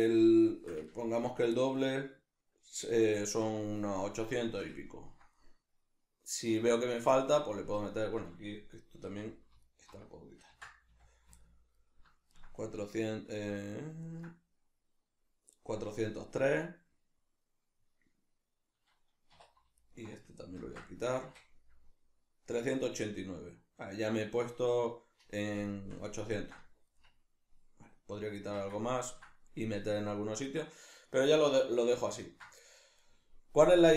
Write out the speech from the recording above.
Pongamos que el doble son unos 800 y pico. Si veo que me falta, pues le puedo meter, bueno, aquí esto también, esta la puedo quitar. 403. Y este también lo voy a quitar. 389. Vale, ya me he puesto en 800. Vale, podría quitar algo más y meter en algunos sitios, pero ya lo dejo así. ¿Cuál es la